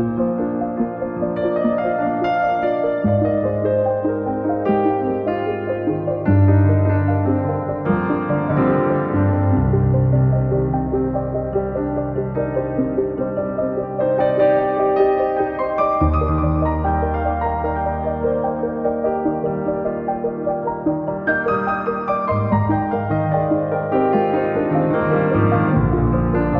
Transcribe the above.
(no speech)